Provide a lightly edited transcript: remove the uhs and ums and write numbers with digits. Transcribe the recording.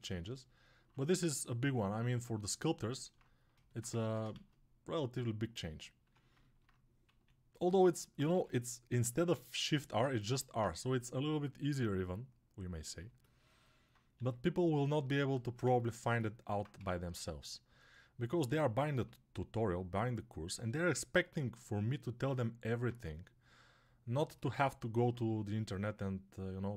changes. But this is a big one. I mean, for the sculptors, it's a relatively big change. Although it's, you know, it's instead of Shift R, it's just R. So it's a little bit easier even, we may say. But people will not be able to probably find it out by themselves. Because they are buying the tutorial, buying the course, and they're expecting for me to tell them everything. Not to have to go to the internet and, you know,